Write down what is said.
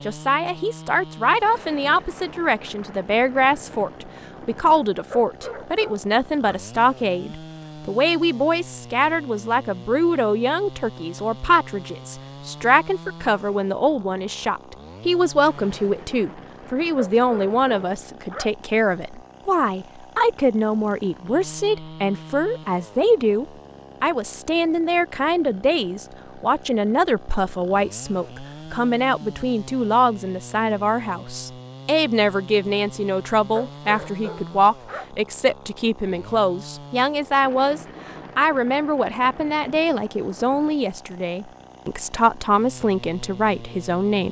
Josiah, he starts right off in the opposite direction to the Beargrass Fort. We called it a fort, but it was nothing but a stockade. The way we boys scattered was like a brood o' young turkeys or partridges, striking for cover when the old one is shot. He was welcome to it, too, for he was the only one of us that could take care of it. Why, I could no more eat worsted and fur as they do. I was standing there kind o' dazed, watching another puff of white smoke coming out between two logs in the side of our house. Abe never give Nancy no trouble after he could walk, except to keep him in clothes. Young as I was, I remember what happened that day like it was only yesterday. Thanks taught Thomas Lincoln to write his own name.